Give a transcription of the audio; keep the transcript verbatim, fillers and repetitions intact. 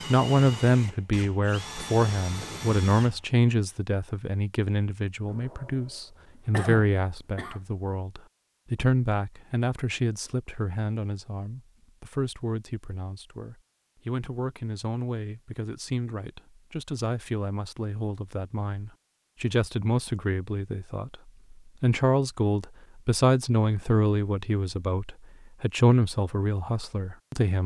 Not one of them could be aware beforehand what enormous changes the death of any given individual may produce in the very aspect of the world. They turned back, and after she had slipped her hand on his arm, the first words he pronounced were, "He went to work in his own way because it seemed right, just as I feel I must lay hold of that mine." She jested most agreeably, they thought. And Charles Gould, besides knowing thoroughly what he was about, had shown himself a real hustler to him